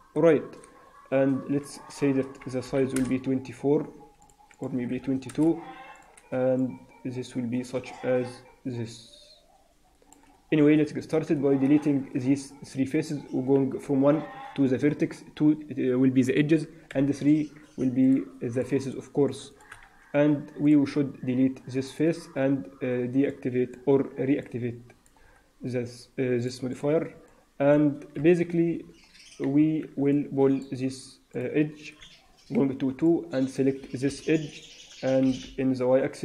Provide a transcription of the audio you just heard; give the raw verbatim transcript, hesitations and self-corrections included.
right, and let's say that the size will be twenty-four or maybe twenty-two, and this will be such as this. Anyway, let's get started by deleting these three faces. We're going from one to the vertex, two uh, will be the edges, and the three will be the faces, of course. And we should delete this face and uh, deactivate or reactivate this uh, this modifier. And basically, we will pull this uh, edge, going to two, and select this edge, and in the y-axis